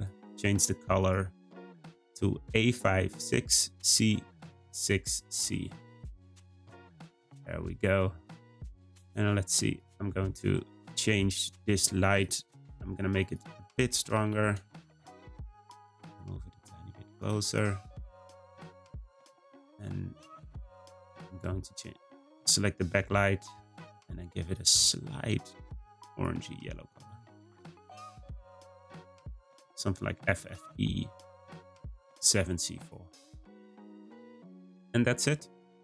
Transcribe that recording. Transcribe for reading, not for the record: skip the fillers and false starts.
change the color to A56C6C. There we go. And let's see, I'm going to change this light. I'm going to make it a bit stronger. Move it a tiny bit closer. And I'm going to select the backlight and then give it a slight orangey yellow color. Something like FFE7C4. And that's it.